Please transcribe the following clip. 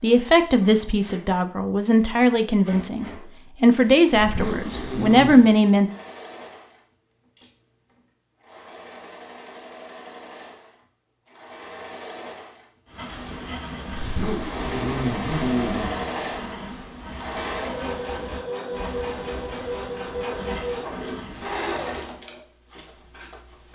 The effect of this piece of doggerel was entirely convincing, and for days afterwards, whenever Minnie meant